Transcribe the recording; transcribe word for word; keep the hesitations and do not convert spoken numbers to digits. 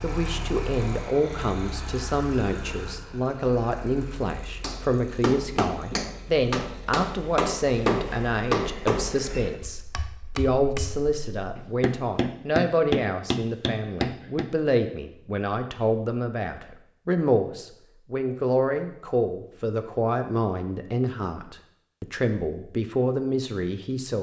The wish to end all comes to some natures like a lightning flash from a clear sky. Then, after what seemed an age of suspense, the old solicitor went on. Nobody else in the family would believe me when I told them about her. Remorse, when glory called for the quiet mind and heart to tremble before the misery he saw.